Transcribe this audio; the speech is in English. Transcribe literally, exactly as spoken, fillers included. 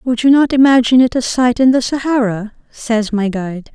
"Would you not imagine it a sight in the Sahara?" says my guide.